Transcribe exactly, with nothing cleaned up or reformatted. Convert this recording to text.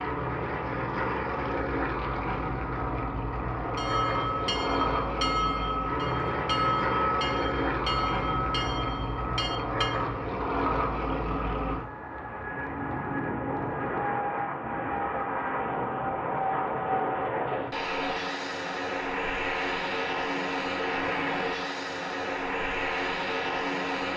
(no speech)